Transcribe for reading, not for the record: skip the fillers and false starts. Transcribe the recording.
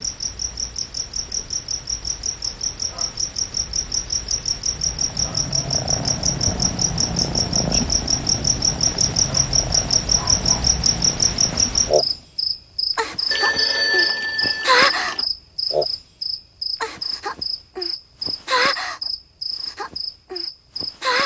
(no speech)